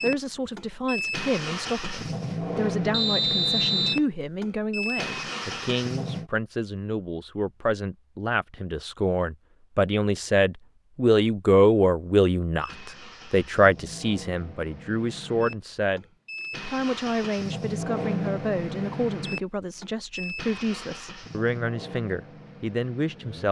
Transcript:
There is a sort of defiance of him in stopping him. There is a downright concession to him in going away. The kings, princes, and nobles who were present laughed him to scorn, but he only said, "Will you go or will you not?" They tried to seize him, but he drew his sword and said, "The plan which I arranged for discovering her abode in accordance with your brother's suggestion proved useless." The ring on his finger. He then wished himself